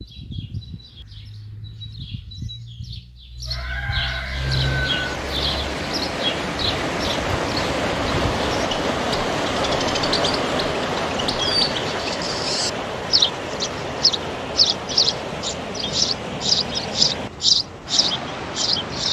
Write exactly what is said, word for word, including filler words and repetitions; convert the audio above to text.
(no speech)